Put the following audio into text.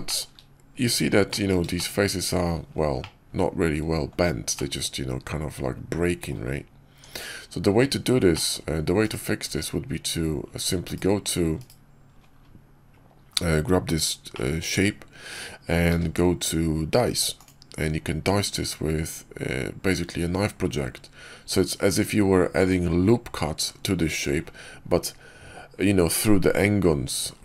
you see that, you know, these faces are, well, not really well bent. They just, you know, kind of like breaking, right? So the way to do this, the way to fix this would be to simply go to grab this shape and go to dice, and you can dice this with basically a knife project. So it's as if you were adding loop cuts to this shape, but, you know, through the n-gons